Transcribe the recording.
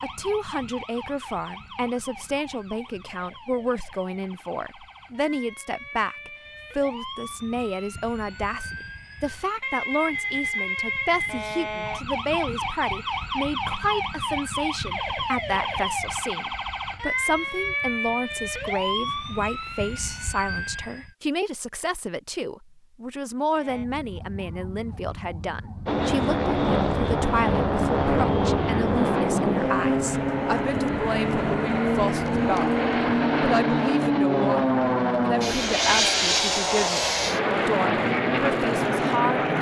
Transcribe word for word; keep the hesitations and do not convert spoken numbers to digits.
A two hundred acre farm and a substantial bank account were worth going in for. Then he had stepped back, filled with dismay at his own audacity. The fact that Lawrence Eastman took Bessie Houghton to the Bailey's party made quite a sensation at that festive scene. But something in Lawrence's grave, white face silenced her. He made a success of it, too, which was more than many a man in Linfield had done. She looked at him through the twilight with reproach and aloofness in her eyes. I've been to blame for believing falsely about her, but I believe it no longer, and I wanted to ask you to forgive me. Dora, her face was hard